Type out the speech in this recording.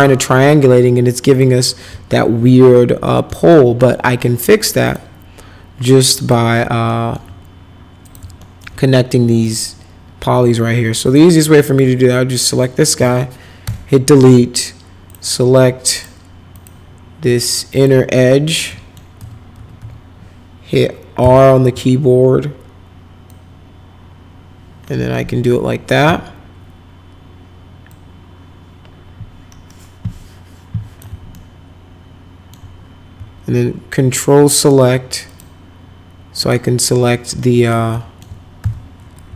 kind of triangulating and it's giving us that weird pole, but I can fix that just by connecting these polys right here. So the easiest way for me to do that, I'll just select this guy, hit delete, select this inner edge, hit R on the keyboard, and then I can do it like that. And then control select, so I can select the